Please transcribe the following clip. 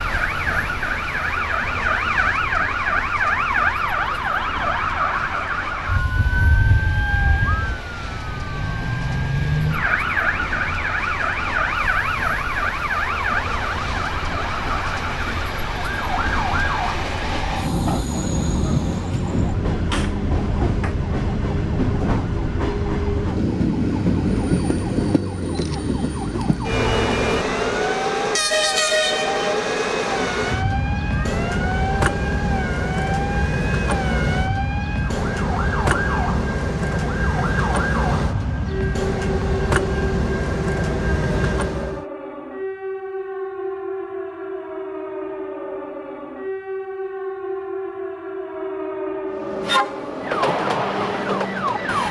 (no speech)